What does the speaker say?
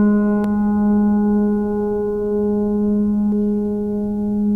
(no speech)